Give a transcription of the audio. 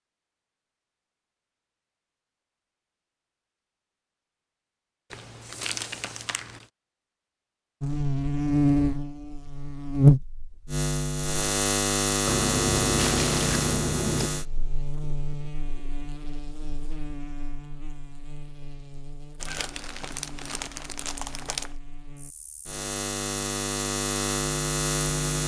(no speech)